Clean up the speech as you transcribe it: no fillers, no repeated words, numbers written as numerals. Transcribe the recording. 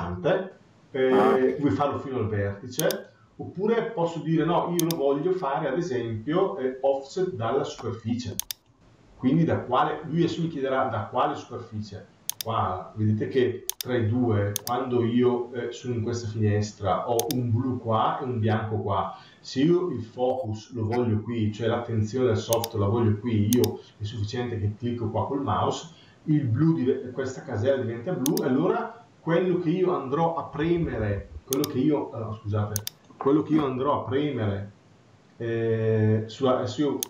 vuoi farlo fino al vertice, oppure posso dire no, io lo voglio fare ad esempio offset dalla superficie, quindi da quale, lui adesso mi chiederà da quale superficie. Qua vedete che tra i due, quando io sono in questa finestra, ho un blu qua e un bianco qua. Se io il focus lo voglio qui, cioè l'attenzione del software la voglio qui, io è sufficiente che clicco qua col mouse, il blu questa casella diventa blu, e allora quello che io andrò a premere, quello che io andrò a premere, adesso io